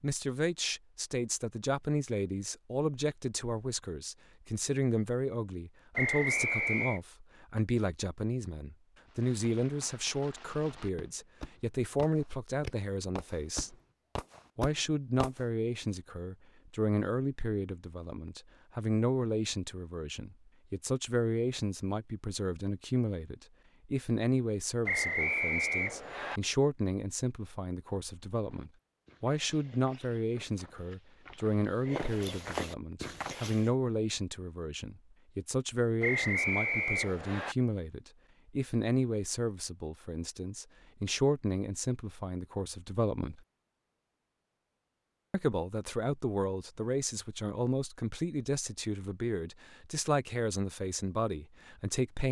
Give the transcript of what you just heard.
Mr. Veitch states that the Japanese ladies all objected to our whiskers, considering them very ugly, and told us to cut them off and be like Japanese men. The New Zealanders have short, curled beards, yet they formerly plucked out the hairs on the face. Why should not variations occur during an early period of development, having no relation to reversion, yet such variations might be preserved and accumulated, if in any way serviceable, for instance, in shortening and simplifying the course of development? Why should not variations occur during an early period of development, having no relation to reversion, yet such variations might be preserved and accumulated, if in any way serviceable, for instance, in shortening and simplifying the course of development? It's remarkable that throughout the world, the races which are almost completely destitute of a beard dislike hairs on the face and body, and take pains